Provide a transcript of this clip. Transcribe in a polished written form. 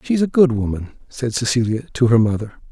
"She's a good woman," said Cecilia to her mother.